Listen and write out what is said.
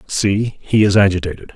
See, he is agitated.